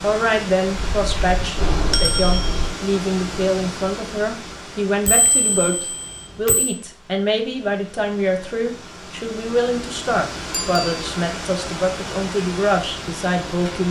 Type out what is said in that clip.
Alright then, was Patch, said Jan, leaving the pail in front of her. He went back to the boat. We'll eat, and maybe by the time we are through, should be willing to start. Father de Smet tossed the bucket onto the grass beside Volky